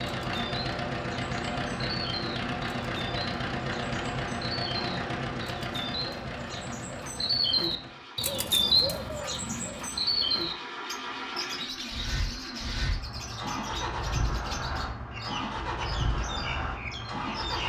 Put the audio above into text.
(no speech)